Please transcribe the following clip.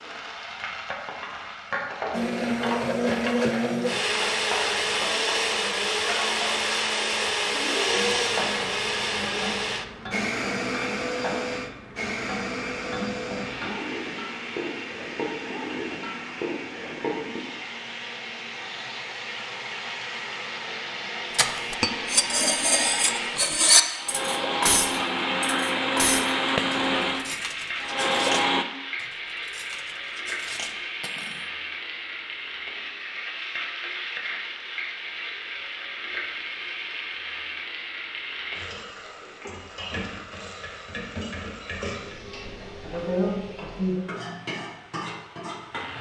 (no speech)